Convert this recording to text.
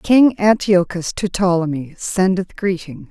King Antiochus to Ptolemy sendeth greeting.